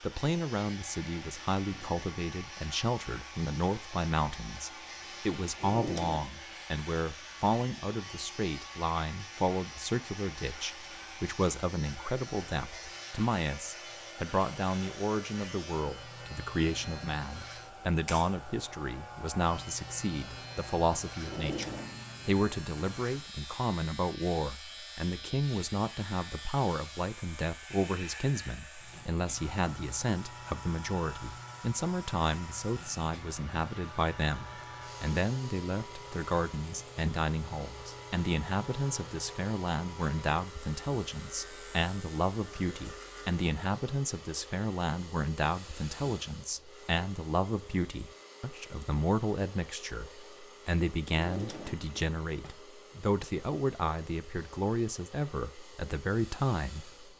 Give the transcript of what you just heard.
The plain around the city was highly cultivated and sheltered from the north by mountains. It was oblong, and where falling out of the straight line followed the circular ditch, which was of an incredible depth, Timaeus had brought down the origin of the world to the creation of man, and the dawn of history was now to succeed the philosophy of nature. They were to deliberate in common about war, and the king was not to have the power of life and death over his kinsmen, unless he had the assent of the majority. In summer time the south side was inhabited by them, and then they left their gardens and dining halls, and the inhabitants of this fair land were endowed with intelligence and the love of beauty, and the inhabitants of this fair land were endowed with intelligence and the love of beauty, much of the mortal admixture, and they began to degenerate. Though to the outward eye they appeared glorious as ever, at the very time